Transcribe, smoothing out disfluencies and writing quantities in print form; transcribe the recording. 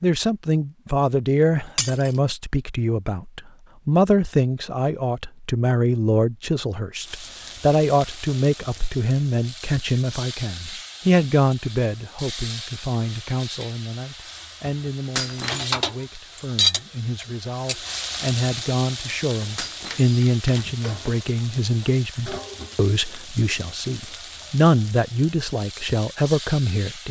There's something, father dear, that I must speak to you about. Mother thinks I ought to marry Lord Chislehurst, that I ought to make up to him and catch him if I can." He had gone to bed hoping to find counsel in the night, and in the morning he had waked firm in his resolve, and had gone to Shoreham in the intention of breaking his engagement. "Those you shall see. None that you dislike shall ever come here.